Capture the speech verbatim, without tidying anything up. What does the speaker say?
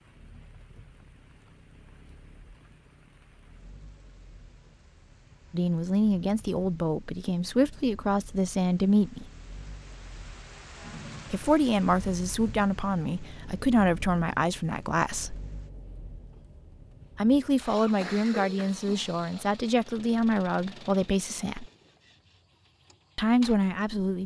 Dean was leaning against the old boat, but he came swiftly across to the sand to meet me. If forty Aunt Marthas had swooped down upon me, I could not have torn my eyes from that glass. I meekly followed my grim guardians to the shore and sat dejectedly on my rug while they paced the sand. Times when I absolutely